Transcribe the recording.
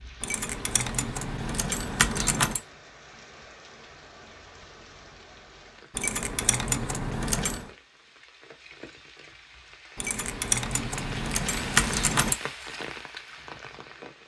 (no speech)